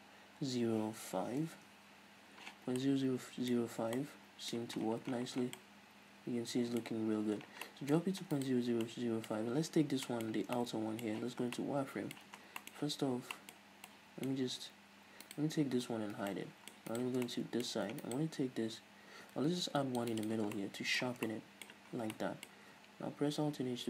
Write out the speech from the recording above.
0.0005 seem to work nicely. You can see it's looking real good. So drop it to 0.0005, and let's take this one, the outer one here. Let's go into wireframe. First off, let me take this one and hide it. Now let me go into this side. I want to take this. Let's just add one in the middle here to sharpen it like that. Now press Alt and H to